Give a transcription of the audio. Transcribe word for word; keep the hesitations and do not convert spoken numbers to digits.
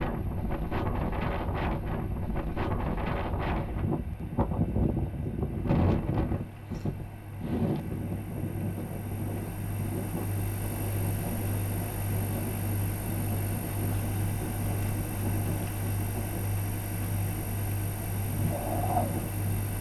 (no speech)